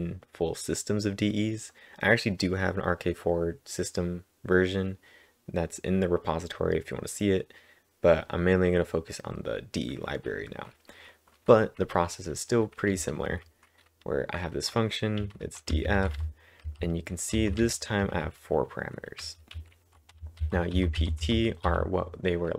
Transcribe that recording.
full systems of DEs. I actually do have an RK4 system version that's in the repository if you want to see it, but I'm mainly going to focus on the DE library now. But the process is still pretty similar, where I have this function, it's df, and you can see this time I have 4 parameters. Now upt are what they were